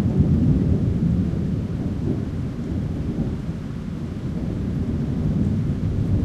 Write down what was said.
(no speech)